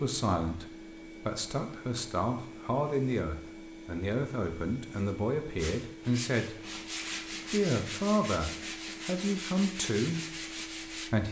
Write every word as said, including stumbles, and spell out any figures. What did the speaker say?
was silent, but stuck her staff hard in the earth, and the earth opened, and the boy appeared and said, "Dear father, have you come too?" And